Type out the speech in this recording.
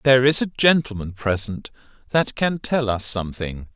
There is a gentleman present that can tell us something.